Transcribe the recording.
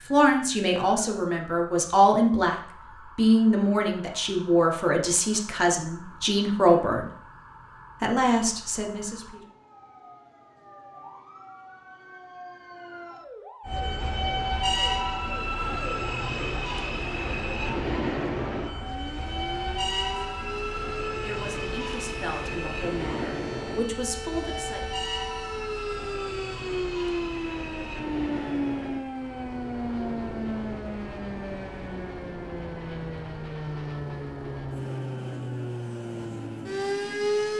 Florence, you may also remember, was all in black, being the mourning that she wore for a deceased cousin, Jean Hurlburn. "At last," said Mrs. Peter. There was an interest felt in the whole matter, which was full of excitement.